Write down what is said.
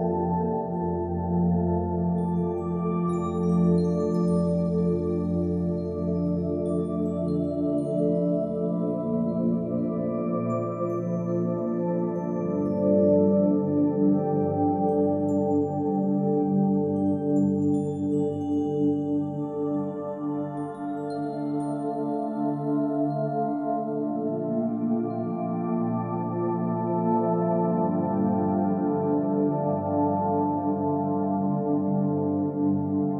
(no speech)